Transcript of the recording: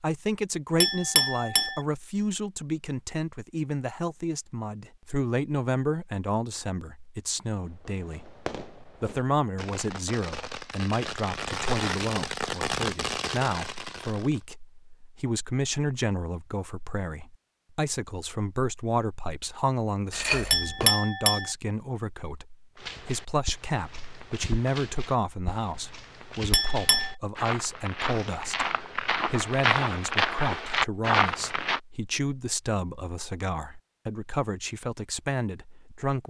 I think it's a greatness of life, a refusal to be content with even the healthiest mud. Through late November and all December, it snowed daily. The thermometer was at 0 and might drop to 20 below or 30. Now, for a week, he was Commissioner General of Gopher Prairie. Icicles from burst water pipes hung along the skirt of his brown dogskin overcoat. His plush cap, which he never took off in the house, was a pulp of ice and coal dust. His red hands were cracked to rawness. He chewed the stub of a cigar. Had recovered, she felt expanded, drunk